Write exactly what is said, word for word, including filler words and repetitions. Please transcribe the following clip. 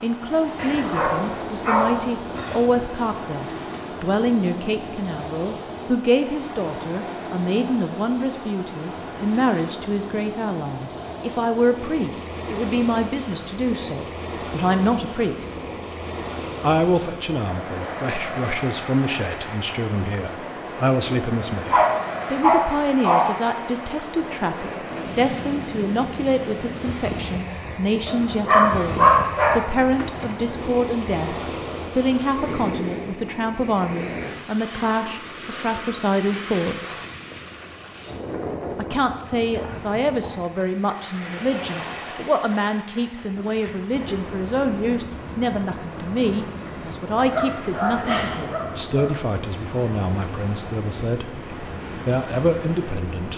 In close league with him was the mighty Owain Cochrane, dwelling near Cape Canaveral, who gave his daughter, a maiden of wondrous beauty, in marriage to his great ally. If I were a priest, it would be my business to do so, but I am not a priest." "I will fetch an armful of fresh rushes from the shed and strew them here. I will sleep in the smithy." They were the pioneers of that detested traffic, destined to inoculate with its infection nations yet unborn, the parent of discord and death, filling half a continent with the tramp of armies and the clash of fratricidal swords. I can't say as I ever saw very much in religion, but what a man keeps in the way of religion for his own use is never nothing to me, whereas what I keeps is nothing to him. "Sturdy fighters before now, my prince," the other said. "They are ever independent,